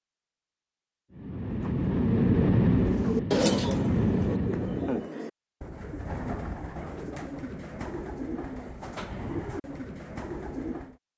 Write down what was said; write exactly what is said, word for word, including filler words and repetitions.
(no speech)